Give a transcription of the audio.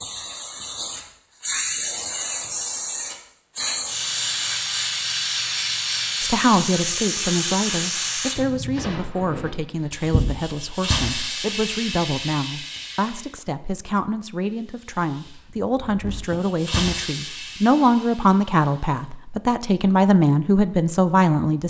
To how he had escaped from his rider, if there was reason before for taking the trail of the Headless Horseman, it was redoubled now. Elastic step, his countenance radiant of triumph, the old hunter strode away from the tree, no longer upon the cattle path, but that taken by the man who had been so violently